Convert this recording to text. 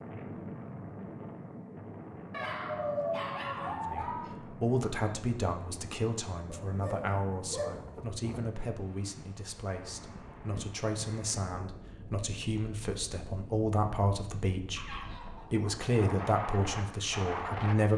All that had to be done was to kill time for another hour or so. Not even a pebble recently displaced, not a trace on the sand, not a human footstep on all that part of the beach. It was clear that that portion of the shore had never